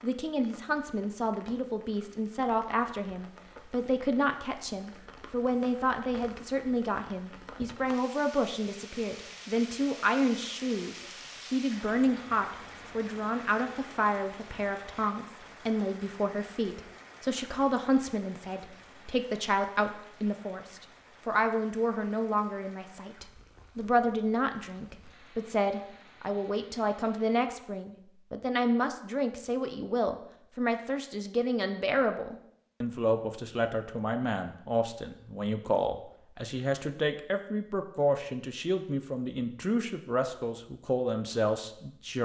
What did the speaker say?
The king and his huntsmen saw the beautiful beast and set off after him, but they could not catch him, for when they thought they had certainly got him, he sprang over a bush and disappeared. Then 2 iron shoes, heated burning hot, were drawn out of the fire with a pair of tongs and laid before her feet. So she called a huntsman and said, "Take the child out in the forest, for I will endure her no longer in my sight." The brother did not drink, but said, "I will wait till I come to the next spring, but then I must drink, say what you will, for my thirst is getting unbearable." Envelope of this letter to my man, Austin, when you call, as he has to take every precaution to shield me from the intrusive rascals who call themselves